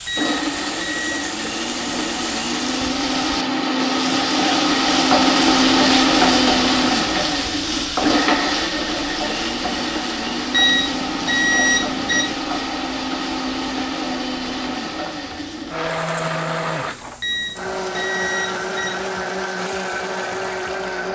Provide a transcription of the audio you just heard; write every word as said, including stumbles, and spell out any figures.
(no speech)